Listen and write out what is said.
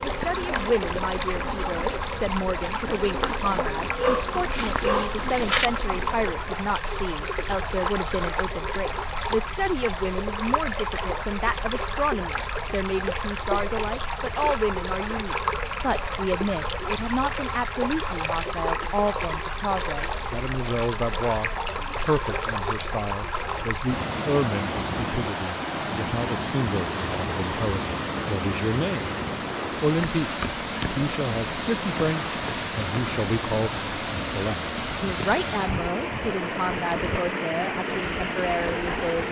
The study of women, my dear Peter, said Morgan with a wink at Conrad, which fortunately the 7th century pirate did not see, else there would have been an open break. The study of women is more difficult than that of astronomy. There may be 2 stars alike, but all women are unique. But, we admit, it had not been absolutely hostile to all forms of progress. Mademoiselle Vaubois, perfect in her style, was the ermine of stupidity, without a single sign of intelligence. What is your name? Olympique. You shall have 50 francs, and you shall be called Nicolas. He is right, Admiral, put in Conrad the Corsair, acting temporarily as though his